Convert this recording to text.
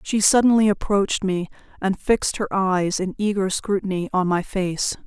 She suddenly approached me and fixed her eyes in eager scrutiny on my face.